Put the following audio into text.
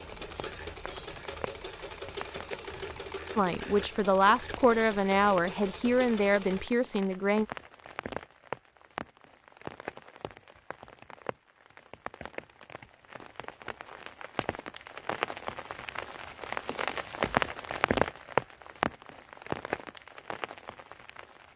flight, which for the last quarter of an hour had here and there been piercing the grey